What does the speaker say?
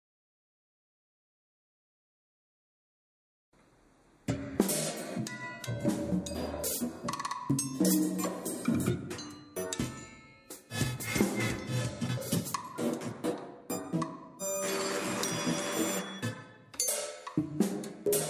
(no speech)